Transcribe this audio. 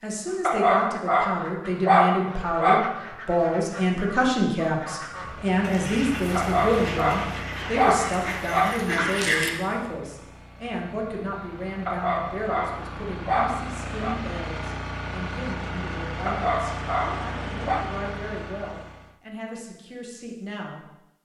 As soon as they got to the counter, they demanded powder, balls, and percussion caps, and as these things were given them, they were stuffed down their muzzle-loaded rifles, and what could not be rammed down the barrels was put in greasy skin bags and pinned into their rifles. They did very well, and have a secure seat now,